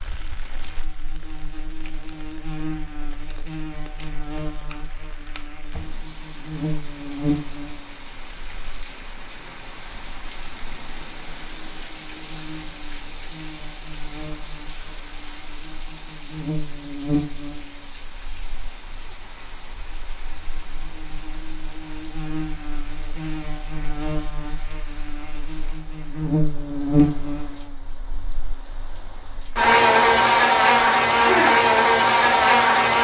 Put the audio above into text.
(no speech)